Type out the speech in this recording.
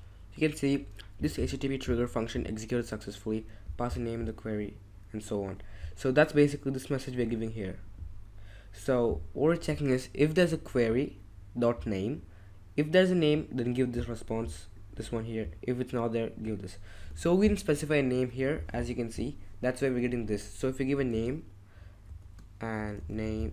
You can see this HTTP trigger function executed successfully, pass a name in the query, and so on. So that's basically this message we're giving here. So what we're checking is if there's a query dot name, if there's a name, then give this response, this one here. If it's not there, give this. So we didn't specify a name here, as you can see. That's why we're getting this. So if we give a name and name